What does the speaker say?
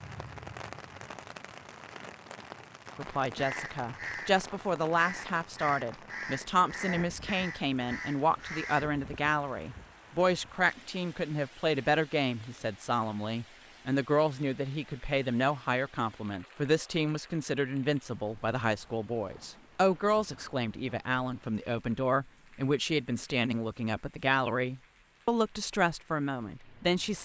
replied Jessica. Just before the last half started, Miss Thompson and Miss Kane came in and walked to the other end of the gallery. "Boys' crack team couldn't have played a better game," he said solemnly, and the girls knew that he could pay them no higher compliment, for this team was considered invincible by the high school boys. "Oh, girls," exclaimed Eva Allen from the open door, in which she had been standing looking up at the gallery. Eva looked distressed for a moment. Then she